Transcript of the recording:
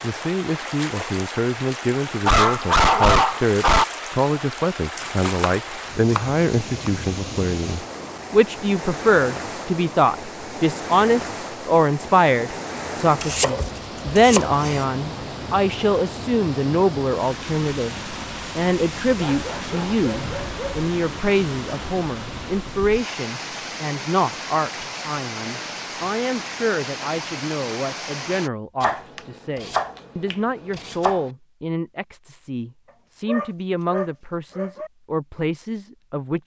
The same is true of the encouragement given to the growth of the college spirit, college athletics, and the like, in the higher institutions of learning. Which do you prefer to be thought, dishonest or inspired? Socrates. Then, Ion, I shall assume the nobler alternative, and attribute to you the mere praises of Homer, inspiration, and not art. Ion. I am sure that I should know what a general ought to say. Does not your soul, in an ecstasy, seem to be among the persons or places of which